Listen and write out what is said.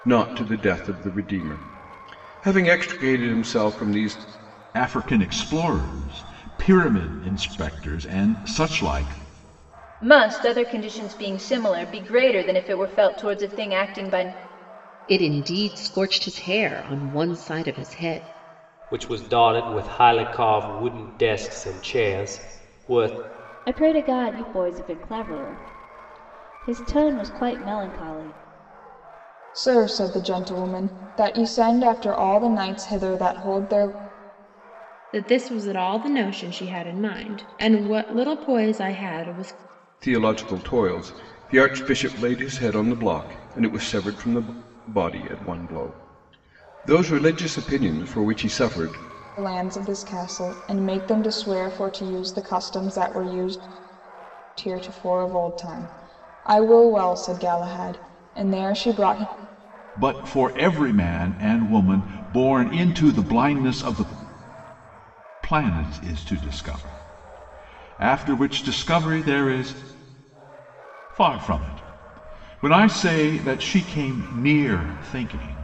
not to the death of the Redeemer. Having extricated himself from these African explorers, pyramid inspectors, and such like, must, other conditions being similar, be greater than if it were felt towards a thing acting by... It indeed scorched his hair on one side of his head, which was dotted with highly carved wooden desks and chairs, worth... I pray to God you boys have been cleverer. His tone was quite melancholy. Sir, said the gentlewoman, that you send after all the knights hither that hold their... That this was at all the notion she had in mind, and what little poise I had was... Theological toils. The Archbishop laid his head on the block, and it was severed from the body at one blow. Those religious opinions for which he suffered... the lands of this castle, and make them to swear for to use the customs that were used heretofore of old time. I will well, said Galahad, and there she brought him... But for every man and woman born into the blindness of the planets is to discover, after which discovery there is... Far from it. When I say that she came near thinking,